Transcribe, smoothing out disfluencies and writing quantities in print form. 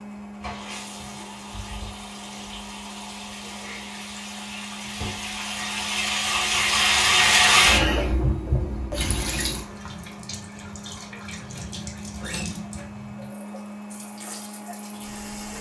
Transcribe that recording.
(no speech)